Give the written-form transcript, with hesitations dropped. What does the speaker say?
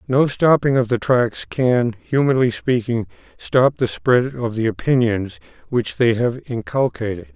No stopping of the tracks can, humanly speaking, stop the spread of the opinions which they have inculcated.